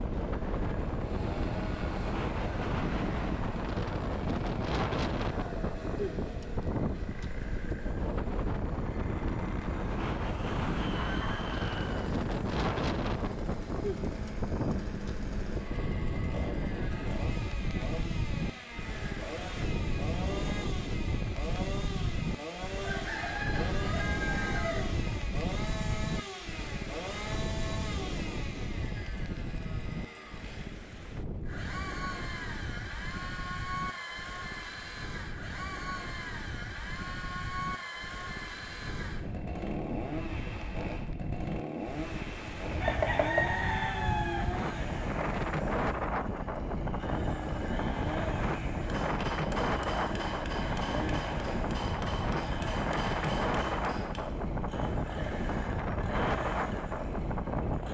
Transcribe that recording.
(no speech)